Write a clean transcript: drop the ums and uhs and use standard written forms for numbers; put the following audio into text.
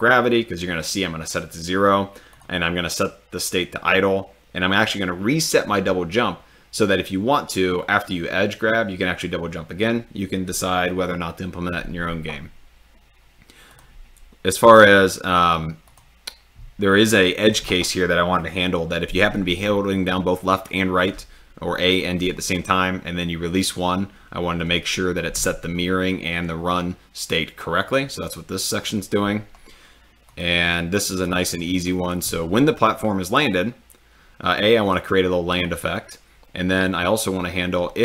gravity, because you're going to see I'm going to set it to 0, and I'm going to set the state to idle, and I'm actually going to reset my double jump so that if you want to, after you edge grab, you can actually double jump again. You can decide whether or not to implement that in your own game. As far as there is a edge case here that I wanted to handle, that if you happen to be holding down both left and right, or A and D at the same time, and then you release one, I wanted to make sure that it set the mirroring and the run state correctly. So that's what this section's doing. And this is a nice and easy one. So when the platform is landed, I want to create a little land effect. And then I also want to handle